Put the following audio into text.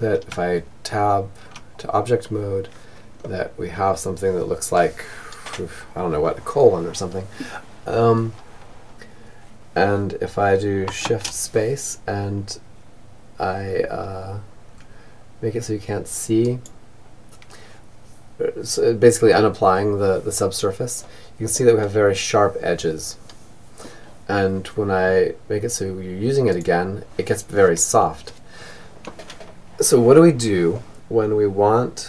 that if I tab to object mode, that we have something that looks like, I don't know what, a colon or something. And if I do shift space and I make it so you can't see, so basically unapplying the subsurface, you can see that we have very sharp edges. And when I make it so you're using it again, it gets very soft. So what do we do when we want